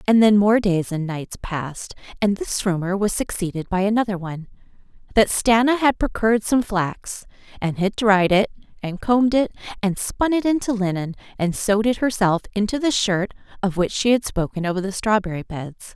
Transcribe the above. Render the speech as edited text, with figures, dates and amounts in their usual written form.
And then more days and nights passed, and this rumor was succeeded by another one, that Stana had procured some flax, and had dried it, and combed it, and spun it into linen, and sewed it herself into the shirt of which she had spoken over the strawberry beds.